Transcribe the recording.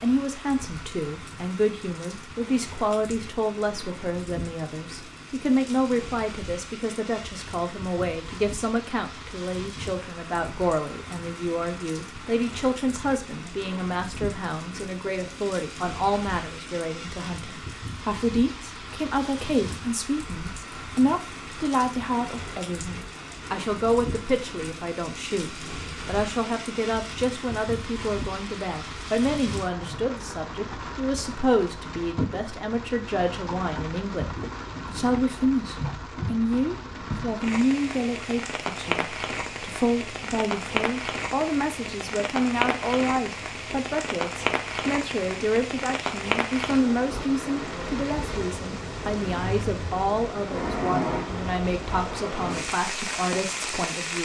and he was handsome too, and good-humored, with these qualities told less with her than the others. He could make no reply to this, because the Duchess called him away to give some account to Lady Chiltern about Goarly and review our view, Lady Chiltern's husband being a master of hounds and a great authority on all matters relating to hunting. After these came other cakes and sweetmeats, enough to delight the heart of everyone. I shall go with the Pytchley if I don't shoot, but I shall have to get up just when other people are going to bed. By many who understood the subject, he was supposed to be the best amateur judge of wine in England. Shall we finish? And you shall have a new yellow paper picture to fold by your throat. All the messages were coming out all right, but buckets. Naturally, the reproduction would be from the most recent to the less recent. And the eyes of all others wandered when I made talks upon the plastic artist's point of view.